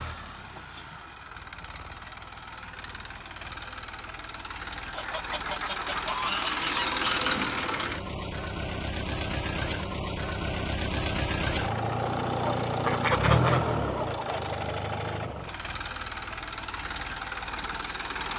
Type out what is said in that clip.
(no speech)